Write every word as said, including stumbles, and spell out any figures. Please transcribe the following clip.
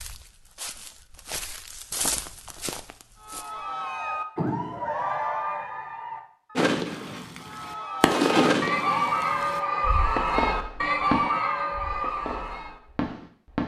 (no speech)